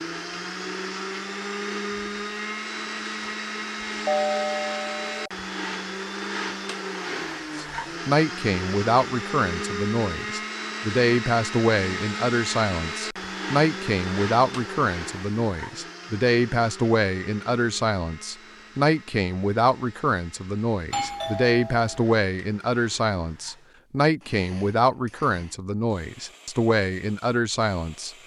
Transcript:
Night came without recurrence of the noise. The day passed away in utter silence. Night came without recurrence of the noise. The day passed away in utter silence. Night came without recurrence of the noise. The day passed away in utter silence. Night came without recurrence of the noise. Passed away in utter silence.